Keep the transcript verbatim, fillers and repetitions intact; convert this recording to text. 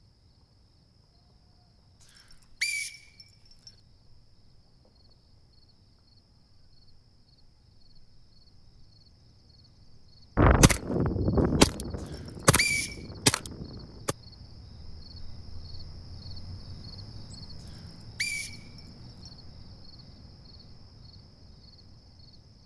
(no speech)